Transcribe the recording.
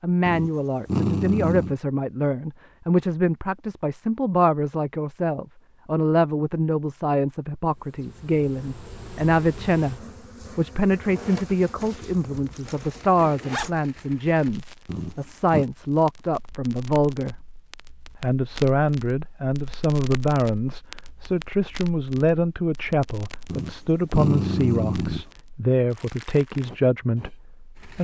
a manual art, such as any artificer might learn, and which has been practiced by simple barbers like yourself, on a level with the noble science of Hippocrates, Galen, and Avicenna, which penetrates into the occult influences of the stars and plants and gems, a science locked up from the vulgar. And of Sir Andred, and of some of the barons, Sir Tristram was led unto a chapel that stood upon the sea rocks, there for to take his judgment.